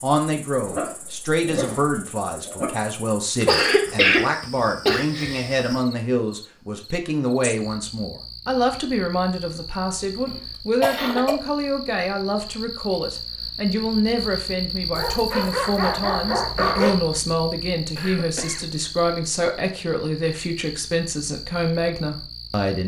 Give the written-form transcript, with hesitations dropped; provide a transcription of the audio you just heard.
On they grow, straight as a bird flies for Caswell City, and Black Bart, ranging ahead among the hills, was picking the way once more. I love to be reminded of the past, Edward. Whether it be melancholy or gay, I love to recall it. And you will never offend me by talking of former times. Eleanor smiled again to hear her sister describing so accurately their future expenses at Combe Magna.